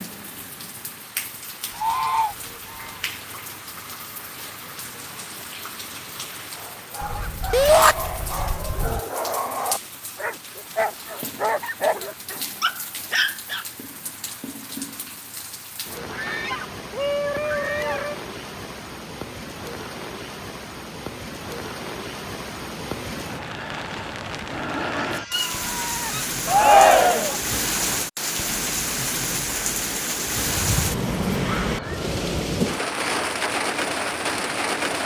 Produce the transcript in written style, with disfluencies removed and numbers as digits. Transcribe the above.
(no speech)